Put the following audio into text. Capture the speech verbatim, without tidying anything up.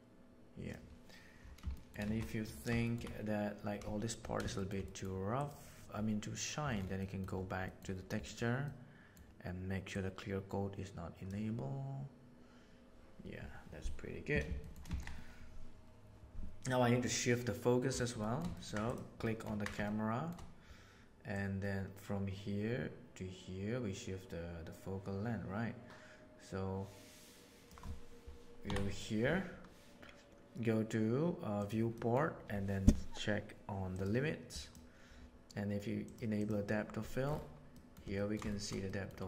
Yeah. And if you think that like all this part is a little bit too rough, I mean too shine, then you can go back to the texture and make sure the clear coat is not enabled. Yeah, that's pretty good. Now I need to shift the focus as well. So click on the camera, and then from here to here we shift the, the focal length, right? So go here, go to uh, viewport, and then check on the limits. And if you enable a depth of field, here we can see the depth of